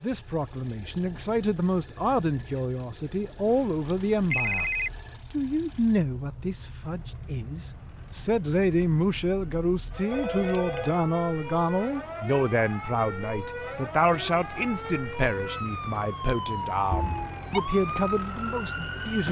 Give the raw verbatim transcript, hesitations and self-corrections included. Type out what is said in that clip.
This proclamation excited the most ardent curiosity all over the Empire. "Do you know what this fudge is?" said Lady Mushel Garusti to Lord Darnall Garnall. "Know then, proud knight, that thou shalt instant perish neath my potent arm," repeared covered with the most beautiful